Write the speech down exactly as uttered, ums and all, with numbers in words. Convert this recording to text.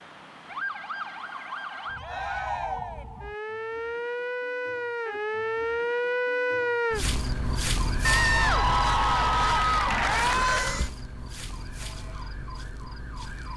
(no speech)